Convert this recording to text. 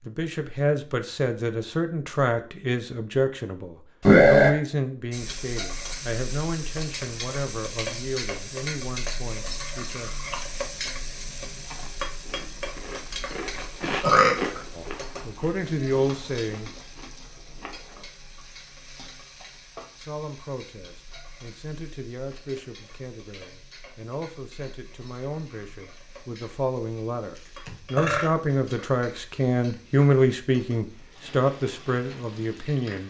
The bishop has but said that a certain tract is objectionable, no reason being stated. I have no intention whatever of yielding any one point which according to the old saying, solemn protest, and sent it to the Archbishop of Canterbury, and also sent it to my own bishop with the following letter. No stopping of the tracts can, humanly speaking, stop the spread of the opinion